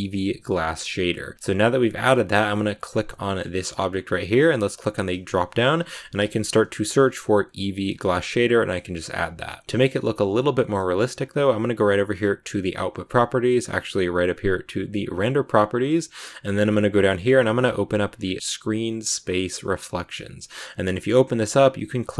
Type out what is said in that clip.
Eevee glass shader. So now that we've added that, I'm going to click on this object right here, and let's click on the drop down, and I can start to search for Eevee glass shader, and I can just add that. To make it look a little bit more realistic though, I'm going to go right over here to the output properties, actually right up here to the render properties, and then I'm going to go down here and I'm going to open up the screen space reflections. And then if you open this up, you can click